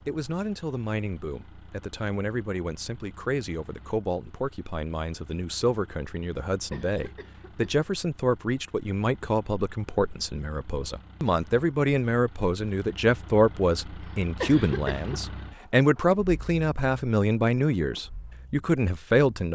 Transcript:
It was not until the mining boom, at the time when everybody went simply crazy over the cobalt and porcupine mines of the new silver country near the Hudson Bay, that Jefferson Thorpe reached what you might call public importance in Mariposa. For a month, everybody in Mariposa knew that Jeff Thorpe was in Cuban lands and would probably clean up $500,000 by New Year's. You couldn't have failed to